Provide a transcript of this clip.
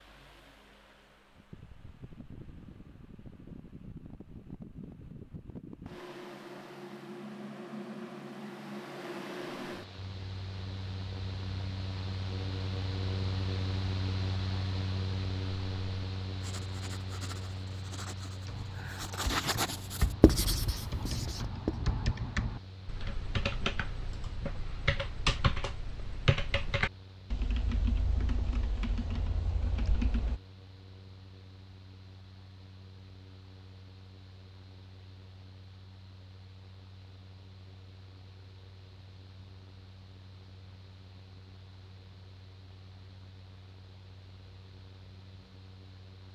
(no speech)